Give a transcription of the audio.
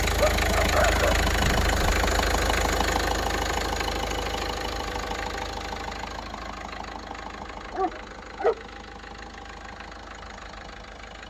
(no speech)